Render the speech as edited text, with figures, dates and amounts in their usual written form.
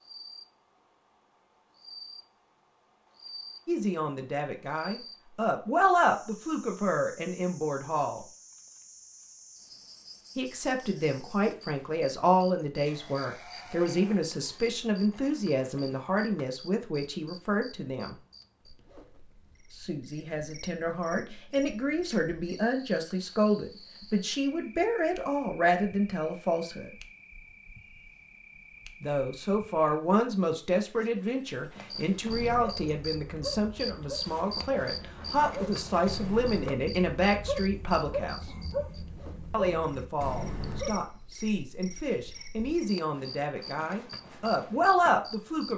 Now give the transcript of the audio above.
Easy on the davit guy. Up, well up, the Flukerpur and inboard haul. He accepted them quite frankly as all in the day's work. There was even a suspicion of enthusiasm in the heartiness with which he referred to them. Susie has a tender heart, and it grieves her to be unjustly scolded, but she would bear it all rather than tell a falsehood. Though, so far, one's most desperate adventure into reality had been the consumption of a small claret, hot with a slice of lemon in it, in a back street public house. Jolly on the fall. Stop, seize, and fish, and easy on the davit guy. Up, well up, the Flukerpur.